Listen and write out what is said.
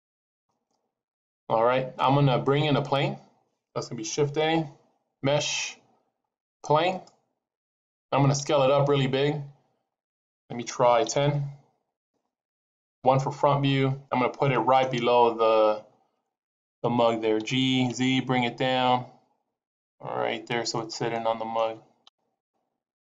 All right, I'm gonna bring in a plane. That's gonna be Shift A, Mesh, Plane. I'm gonna scale it up really big. Let me try 10. 1 for front view. I'm gonna put it right below the mug there. G, Z, bring it down. All right there, so it's sitting on the mug.